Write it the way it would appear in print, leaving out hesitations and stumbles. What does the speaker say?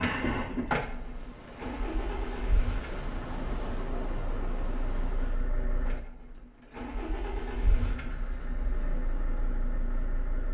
(no speech)